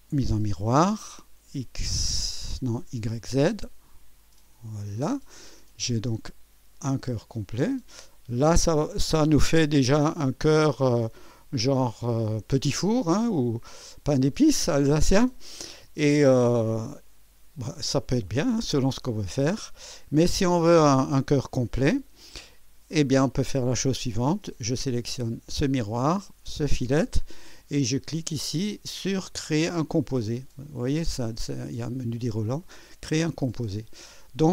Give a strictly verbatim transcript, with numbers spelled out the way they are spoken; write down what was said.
mise en miroir, X, non, Y Z. Voilà. J'ai donc un cœur complet. Là, ça, ça nous fait déjà un cœur euh, genre euh, petit four, hein, ou pain d'épices alsacien. Et euh, bah, ça peut être bien, hein, selon ce qu'on veut faire. Mais si on veut un, un cœur complet, eh bien, on peut faire la chose suivante. Je sélectionne ce miroir, ce filette, et je clique ici sur créer un composé. Vous voyez, ça, il y a un menu déroulant, créer un composé. Donc,